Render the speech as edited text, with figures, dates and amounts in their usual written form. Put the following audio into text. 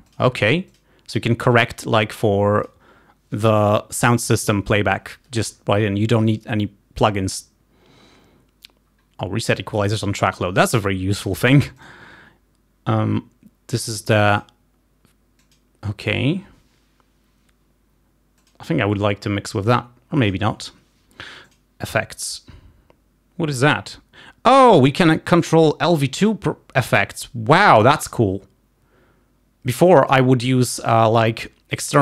Okay, so you can correct like for the sound system playback just right in. You don't need any plugins. I'll reset equalizers on track load. That's a very useful thing. This is the... Okay. I think I would like to mix with that, or maybe not. Effects. What is that? Oh, we can control LV2 effects. Wow, that's cool. Before I would use like external